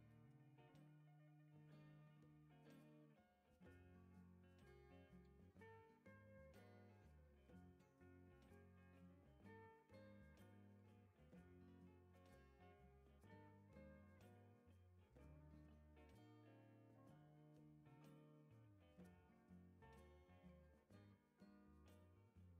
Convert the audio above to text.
(no speech)